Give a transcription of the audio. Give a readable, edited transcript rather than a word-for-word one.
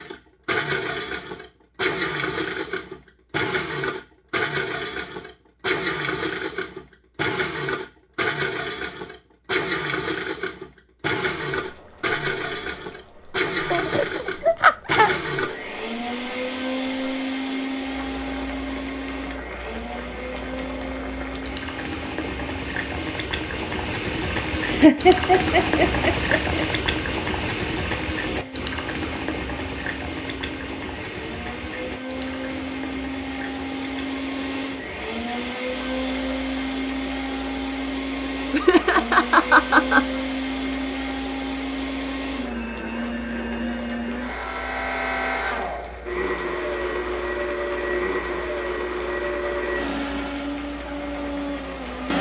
(no speech)